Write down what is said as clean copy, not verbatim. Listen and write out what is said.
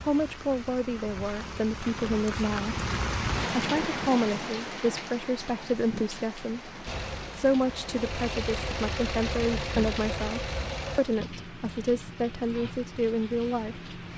how much more worthy they were than the people who live now. I tried to calm a little this retrospective enthusiasm, so much to the prejudice of my contemporaries and of myself, pertinent as it is their tendency to do in real life.